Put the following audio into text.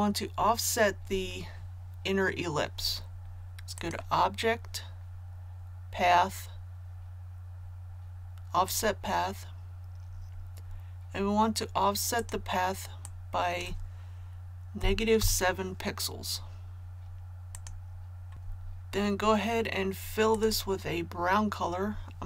I want to offset the inner ellipse. Let's go to Object, Path, Offset Path, and we want to offset the path by -7 pixels. Then go ahead and fill this with a brown color.